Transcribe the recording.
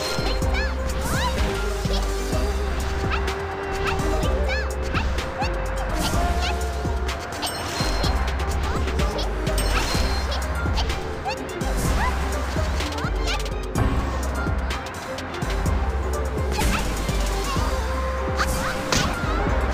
(no speech)